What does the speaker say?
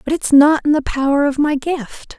but it's not in the power of my gift.